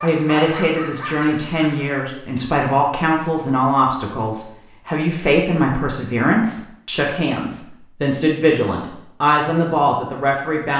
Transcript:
I have meditated this journey 10 years, in spite of all counsels and all obstacles. Have you faith in my perseverance?" Shook hands, then stood vigilant, eyes on the ball that the referee bounced